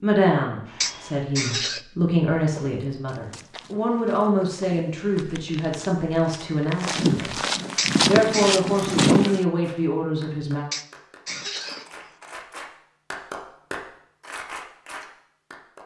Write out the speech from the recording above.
"Madame," said he, looking earnestly at his mother, "one would almost say in truth that you had something else to announce to me. Therefore the horses only await the orders of his master."